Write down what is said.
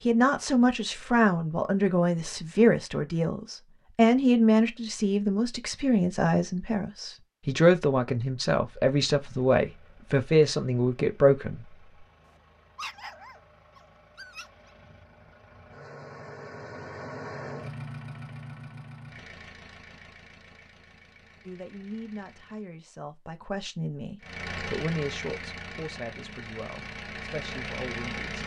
He had not so much as frowned while undergoing the severest ordeals, and he had managed to deceive the most experienced eyes in Paris. He drove the wagon himself every step of the way, for fear something would get broken. That you need not tire yourself by questioning me. But when he is shot, horsehair does pretty well, especially for old Indians.